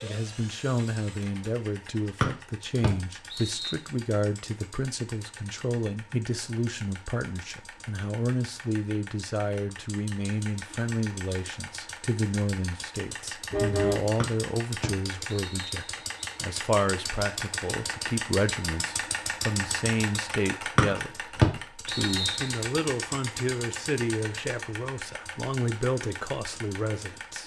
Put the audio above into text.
It has been shown how they endeavored to effect the change with strict regard to the principles controlling a dissolution of partnership, and how earnestly they desired to remain in friendly relations to the northern states, and how all their overtures were rejected. As far as practical, to keep regiments from the same state together. In the little frontier city of Chaparosa, Longley built a costly residence.